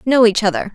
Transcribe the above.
know each other.